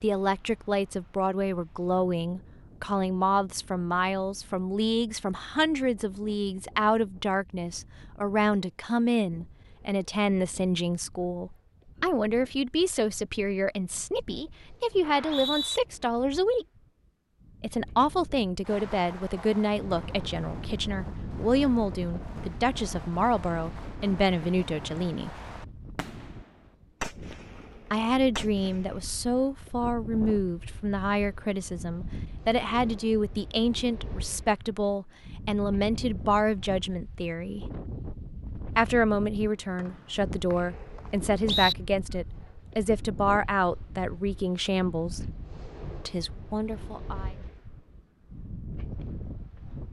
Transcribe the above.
The electric lights of Broadway were glowing, calling moths from miles, from leagues, from hundreds of leagues out of darkness around to come in and attend the singeing school. I wonder if you'd be so superior and snippy if you had to live on $6 a week. It's an awful thing to go to bed with a goodnight look at General Kitchener, William Muldoon, the Duchess of Marlborough, and Benvenuto Cellini. I had a dream that was so far removed from the higher criticism that it had to do with the ancient, respectable, and lamented bar of judgment theory. After a moment he returned, shut the door, and set his back against it, as if to bar out that reeking shambles. To his wonderful eye,